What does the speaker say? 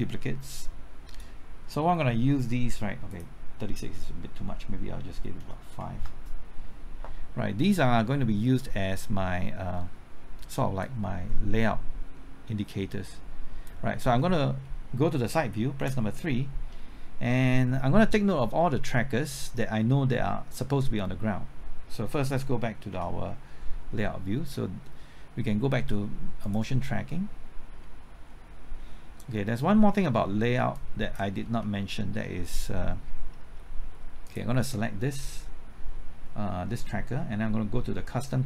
duplicates. So I'm going to use these, right? Okay, 36 is a bit too much. Maybe I'll just give it about 5. Right, these are going to be used as my sort of like my layout indicators. Right, so I'm going to go to the side view, press number 3, and I'm going to take note of all the trackers that I know that are supposed to be on the ground. So first, let's go back to our layout view. So we can go back to motion tracking. Okay, there's one more thing about layout that I did not mention. That is, okay, I'm going to select this tracker, and I'm going to go to the custom